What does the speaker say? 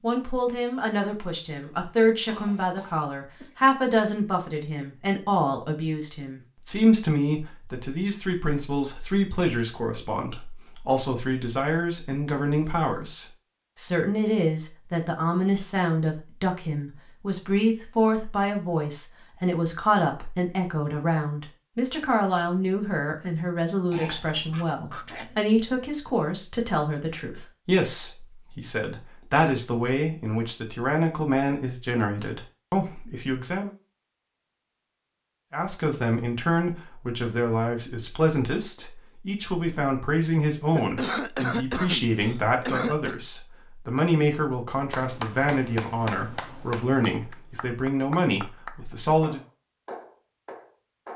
One pulled him, another pushed him, a third shook him by the collar, half a dozen buffeted him, and all abused him. It seems to me that to these three principles 3 pleasures correspond, also 3 desires and governing powers. Certain it is that the ominous sound of "duck him" was breathed forth by a voice, and it was caught up and echoed around. Mr. Carlyle knew her and her resolute expression well, and he took his course to tell her the truth. "Yes," he said, "that is the way in which the tyrannical man is generated. If you examine, ask of them in turn which of their lives is pleasantest, each will be found praising his own and depreciating that of others. The money-maker will contrast the vanity of honor or of learning, if they bring no money, with the solid